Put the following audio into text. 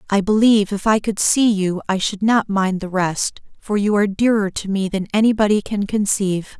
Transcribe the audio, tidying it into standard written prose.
I believe if I could see you, I should not mind the rest, for you are dearer to me than anybody can conceive.